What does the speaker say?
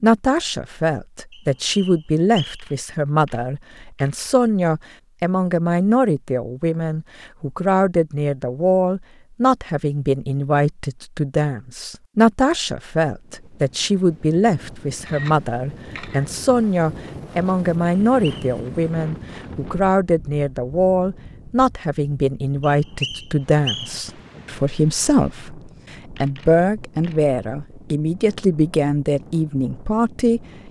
Natasha felt that she would be left with her mother and Sonia among a minority of women who crowded near the wall, not having been invited to dance. Natasha felt that she would be left with her mother and Sonia among a minority of women who crowded near the wall, not having been invited to dance. For himself, and Berg and Vera immediately began their evening party